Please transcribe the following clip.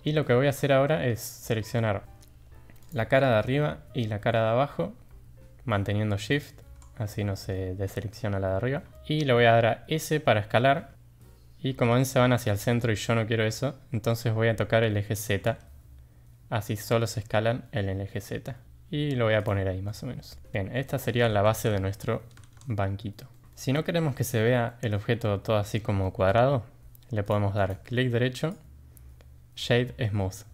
Y lo que voy a hacer ahora es seleccionar la cara de arriba y la cara de abajo, manteniendo Shift, así no se deselecciona la de arriba. Y le voy a dar a S para escalar. Y como ven se van hacia el centro y yo no quiero eso, entonces voy a tocar el eje Z. Así solo se escalan en el eje Z. Y lo voy a poner ahí más o menos. Bien, esta sería la base de nuestro banquito. Si no queremos que se vea el objeto todo así como cuadrado, le podemos dar clic derecho, Shade Smooth.